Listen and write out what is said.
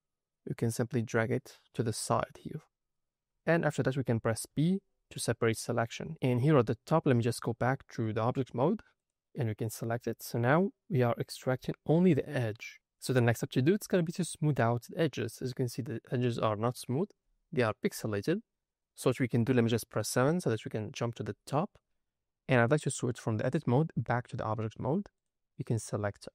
you can simply drag it to the side here. And after that, we can press P to separate selection. And here at the top, let me just go back to the object mode and we can select it. So now we are extracting only the edge. So the next step to do, it's going to be to smooth out the edges. As you can see, the edges are not smooth. They are pixelated. So what we can do, let me just press 7 so that we can jump to the top. And I'd like to switch from the edit mode back to the object mode. We can select